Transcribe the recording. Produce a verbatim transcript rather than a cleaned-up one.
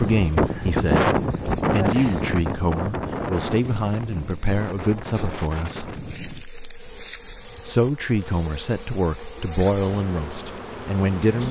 game," he said, "and you, Tree Core, will stay behind and prepare a good supper for us." So Tree Comber set to work to boil and roast, and when dinner